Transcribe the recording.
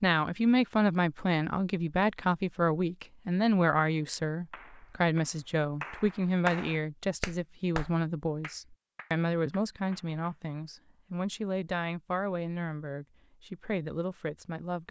Now, if you make fun of my plan, I'll give you bad coffee for a week. And then where are you, sir?" cried Mrs. Joe, tweaking him by the ear, just as if he was one of the boys. "Grandmother was most kind to me in all things, and when she lay dying far away in Nuremberg, she prayed that little Fritz might love